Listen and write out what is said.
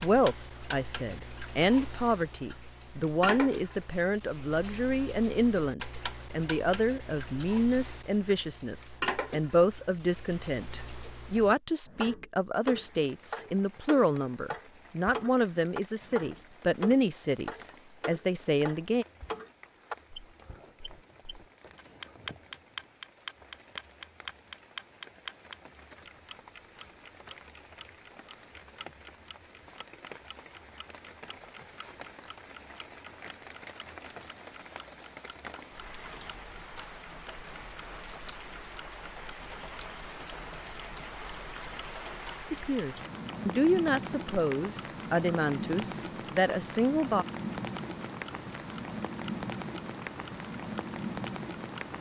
Wealth, I said, and poverty. The one is the parent of luxury and indolence, and the other of meanness and viciousness, and both of discontent. You ought to speak of other states in the plural number. Not one of them is a city, but many cities, as they say in the game. Do you not suppose, Adeimantus, that a single body